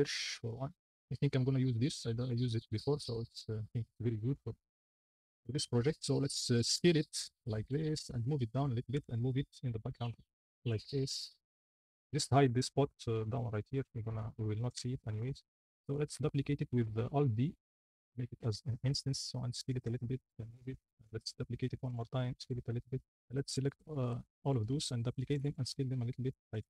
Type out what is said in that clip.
for one. I think I'm gonna use this. I used it before, so it's I think very good for this project. So let's scale it like this and move it down a little bit and move it in the background like this. Just hide this spot down right here. We will not see it anyways. So let's duplicate it with Alt D, make it as an instance. So and scale it a little bit and move it. Let's duplicate it one more time, scale it a little bit. Let's select all of those and duplicate them and scale them a little bit like